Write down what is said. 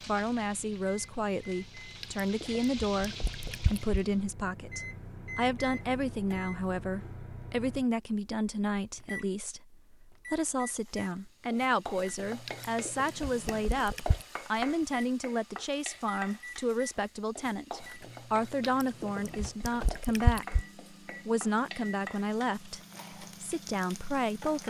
Farnell Massey rose quietly, turned the key in the door, and put it in his pocket. I have done everything now, however. Everything that can be done tonight, at least. Let us all sit down. And now, Poyser, as Satchel is laid up, I am intending to let the Chase farm to a respectable tenant. Arthur Donnithorne is not come back. Was not come back when I left. Sit down, pray, both of you.